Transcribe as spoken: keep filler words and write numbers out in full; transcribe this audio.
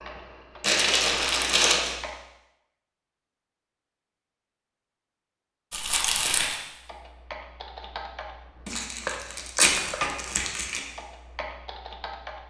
(no speech)